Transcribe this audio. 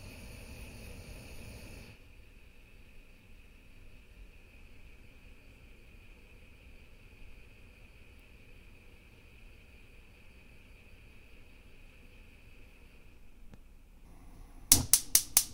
(no speech)